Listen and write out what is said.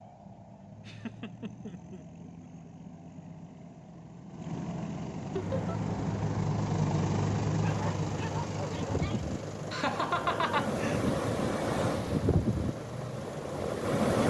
(no speech)